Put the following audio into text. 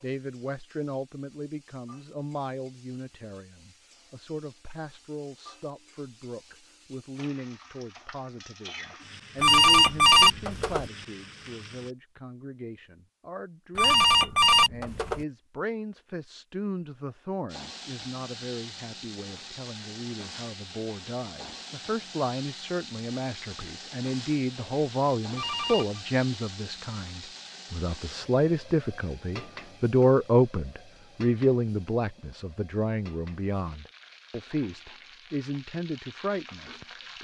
David Westren ultimately becomes a mild Unitarian, a sort of pastoral Stopford Brooke with leanings towards positivism, and we read him preaching platitudes to a village congregation are dreadful, and his brains festooned the thorns is not a very happy way of telling the reader how the boar died. The first line is certainly a masterpiece, and indeed the whole volume is full of gems of this kind. Without the slightest difficulty, the door opened, revealing the blackness of the drawing room beyond. The feast is intended to frighten us,